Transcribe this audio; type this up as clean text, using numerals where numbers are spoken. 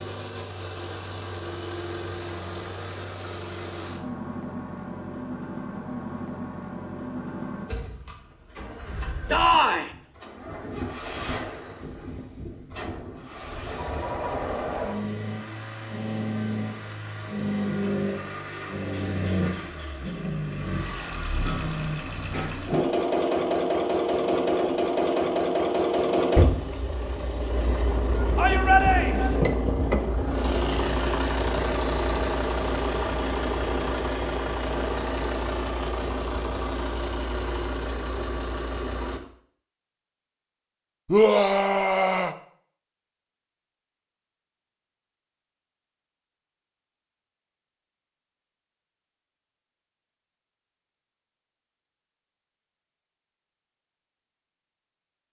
Die!